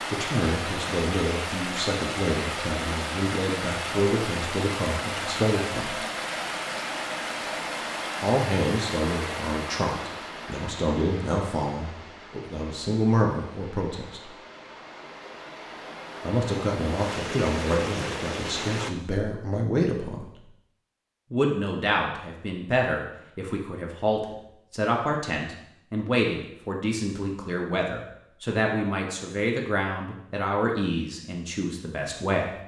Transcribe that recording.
Return as though little. A few seconds later, Tad moved Ed back toward the fence where the car started from. All hands started on a trot. Now started, now fallen, but without a single murmur or protest. I must have gotten an awful hit on the right leg that I could scarcely bear my weight upon it. Would no doubt have been better if we could have halted, set up our tent, and waited for decently clear weather, so that we might survey the ground at our ease and choose the best way.